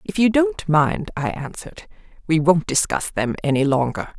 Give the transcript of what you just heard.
"If you don't mind," I answered, "we won't discuss them any longer."